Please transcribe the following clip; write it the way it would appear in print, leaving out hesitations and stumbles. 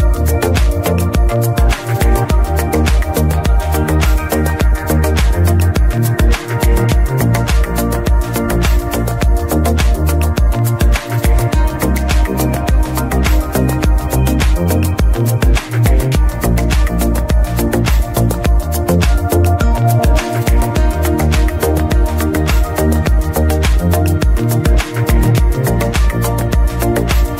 (no speech)